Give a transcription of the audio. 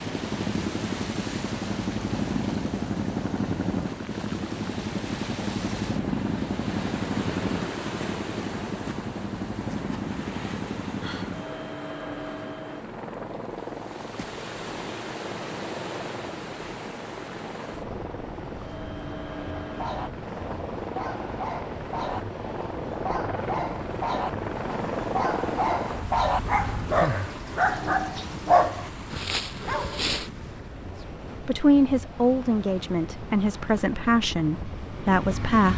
Between his old engagement and his present passion, that was past.